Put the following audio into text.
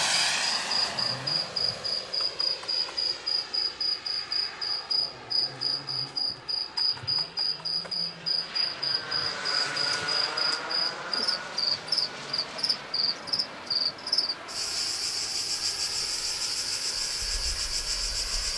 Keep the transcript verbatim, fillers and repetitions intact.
(no speech)